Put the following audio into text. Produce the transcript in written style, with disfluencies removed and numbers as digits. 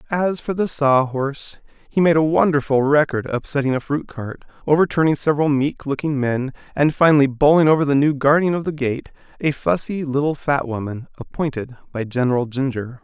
As for the Sawhorse, he made a wonderful record upsetting a fruit cart, overturning several meek-looking men, and finally bowling over the new guardian of the gate, a fussy little fat woman appointed by General Ginger.